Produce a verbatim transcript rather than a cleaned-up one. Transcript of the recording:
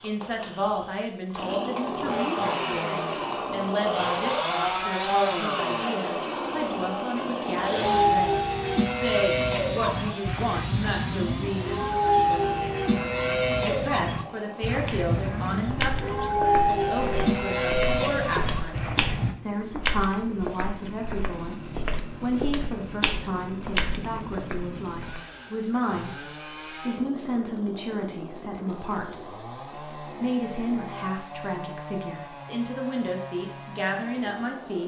In such vault I had been told that Mister Reed was appearing, and led by this thought to recall his idea, I dwelt on it with gathering dread. "Say, what do you want, Master Reed?" he demanded. The press for the fair guild of honest suffrage was opened with a poor outline. There is a time in the life of every boy when he for the first time takes the backward view of life, whose mind, whose new sense of maturity set him apart, made of him a half-tragic figure. Into the window seat, gathering up my feet,